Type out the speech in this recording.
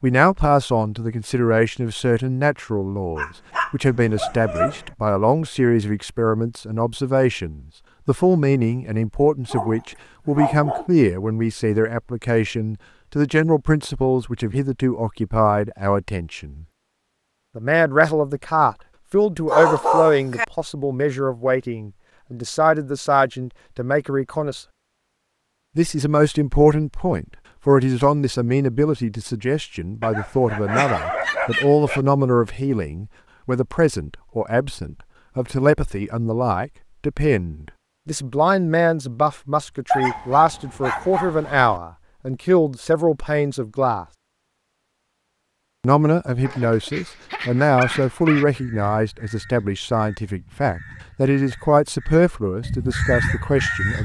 We now pass on to the consideration of certain natural laws, which have been established by a long series of experiments and observations, the full meaning and importance of which will become clear when we see their application to the general principles which have hitherto occupied our attention. The mad rattle of the cart filled to overflowing the possible measure of waiting, and decided the sergeant to make a reconnaissance. This is a most important point, for it is on this amenability to suggestion by the thought of another that all the phenomena of healing, whether present or absent, of telepathy and the like, depend. This blind man's buff musketry lasted for 1/4 of an hour, and killed several panes of glass. Phenomena of hypnosis are now so fully recognized as established scientific fact that it is quite superfluous to discuss the question of